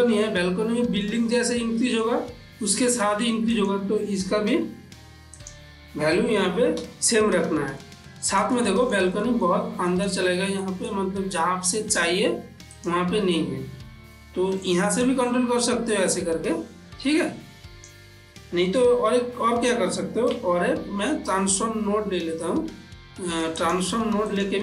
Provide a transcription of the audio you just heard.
है balcony building जैसे increase होगा उसके साथ ही इंक्रीज होगा, तो इसका भी वैल्यू यहाँ पे सेम रखना है। साथ में देखो बैल्कनी बहुत अंदर चलेगा यहाँ पे, मतलब जहाँ से चाहिए वहाँ पे नहीं है, तो यहाँ से भी कंट्रोल कर सकते हो ऐसे करके, ठीक है। नहीं तो और क्या कर सकते हो, और एक मैं ट्रांसफॉर्म नोड ले लेता हूँ, ट्रांसफॉर्म नोड लेके